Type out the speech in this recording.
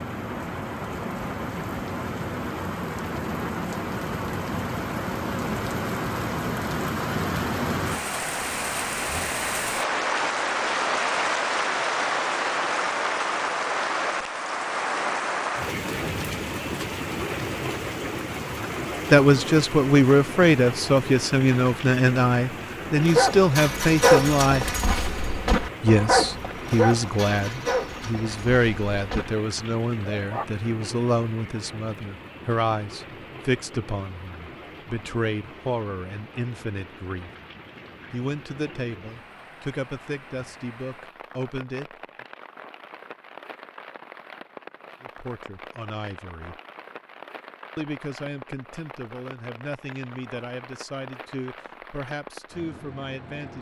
That was just what we were afraid of, Sofia Semyonovna and I. Then you still have faith in life. Yes, he was glad. He was very glad that there was no one there, that he was alone with his mother. Her eyes, fixed upon him, betrayed horror and infinite grief. He went to the table, took up a thick, dusty book, opened it. A portrait on ivory. Because I am contemptible and have nothing in me that I have decided to, perhaps too, for my advantage.